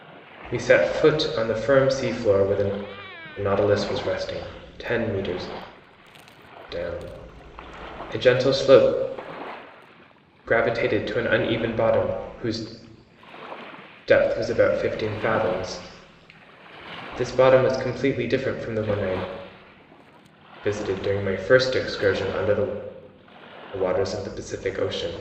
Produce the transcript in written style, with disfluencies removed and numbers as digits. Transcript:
We set foot on the firm seafloor where the Nautilus was resting, 10 meters down. A gentle slope gravitated to an uneven bottom whose depth was about 15 fathoms. This bottom was completely different from the one I visited during my first excursion under the waters of the Pacific Ocean.